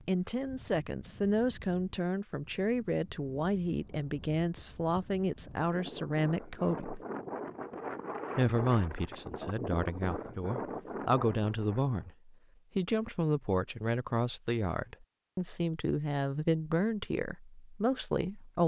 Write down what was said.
In 10 seconds, the nose cone turned from cherry red to white heat and began sloughing its outer ceramic coating. "Never mind," Peterson said, darting out the door. "I'll go down to the barn." He jumped from the porch and ran across the yard. Things seemed to have been burned here, mostly